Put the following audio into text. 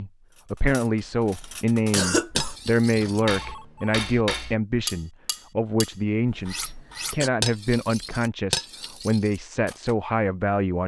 Apparently so, in name, there may lurk an ideal ambition of which the ancients cannot have been unconscious when they set so high a value on